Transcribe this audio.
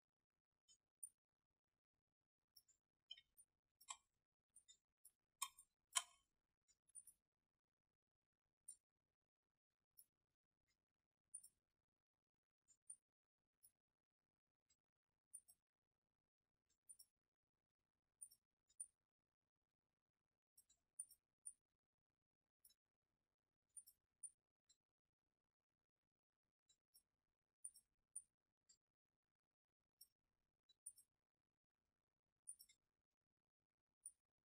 (no speech)